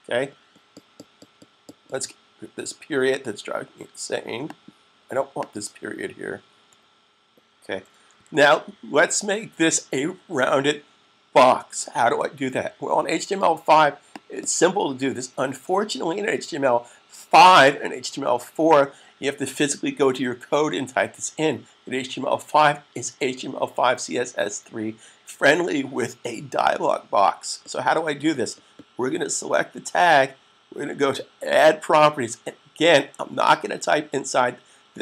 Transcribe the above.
Okay? Let's get rid of this period that's driving me insane. I don't want this period here. Okay. Now, let's make this a rounded box. How do I do that? Well, in HTML5, it's simple to do this. Unfortunately, in HTML5 and HTML4, you have to physically go to your code and type this in. In HTML5 is HTML5 CSS3 friendly with a dialog box. So how do I do this? We're going to select the tag. We're going to go to Add Properties. And again, I'm not going to type inside